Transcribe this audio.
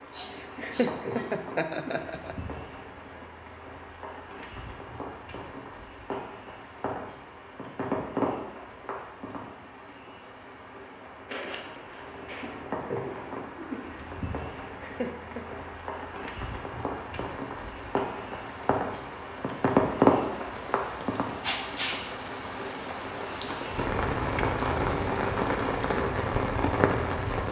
(no speech)